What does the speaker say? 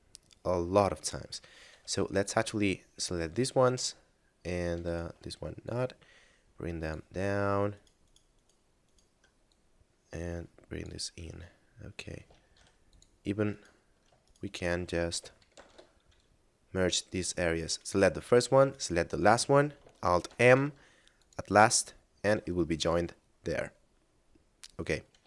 a lot of times. So let's actually select these ones and this one not, bring them down and bring this in. Okay, even we can just merge these areas. Select the first one, select the last one, Alt M at last, and it will be joined there. Okay,